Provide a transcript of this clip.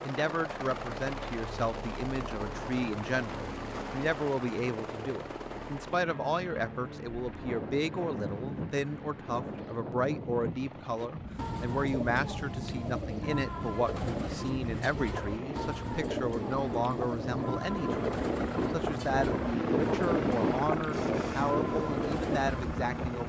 endeavor to represent to yourself the image of a tree in general, you never will be able to do it. In spite of all your efforts, it will appear big or little, thin or tough, of a bright or a deep color, and were you master to see nothing in it but what can be seen in every tree, such a picture would no longer resemble any tree, such as that of being richer, more honored, more powerful, and even that of exacting